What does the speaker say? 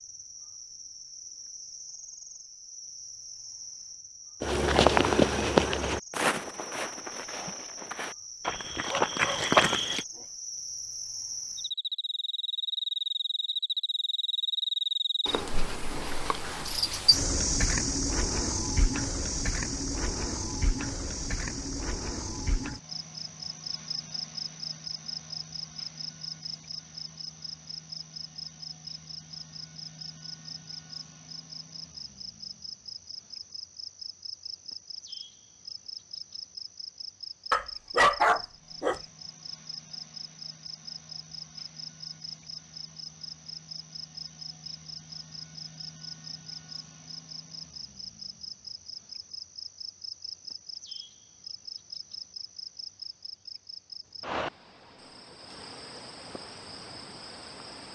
(no speech)